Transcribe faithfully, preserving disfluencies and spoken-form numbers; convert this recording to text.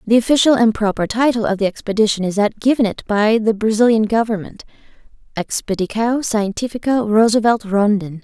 The official and proper title of the expedition is that given it by the Brazilian government, Expedição Científica Roosevelt Rondon.